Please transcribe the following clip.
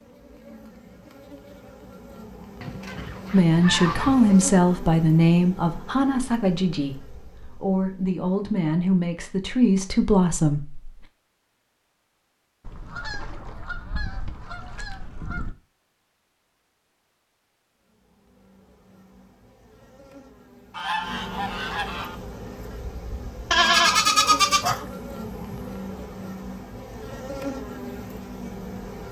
Man should call himself by the name of Hana Sakajiji, or the old man who makes the trees to blossom.